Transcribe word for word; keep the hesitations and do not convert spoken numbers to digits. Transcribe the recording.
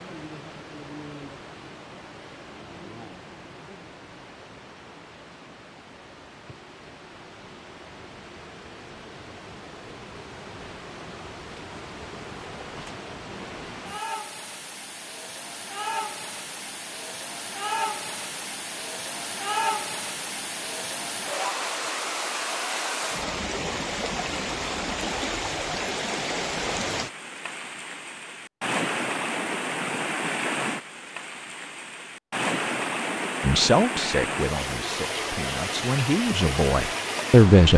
Himself sick with only six peanuts when he was a boy. Their vision.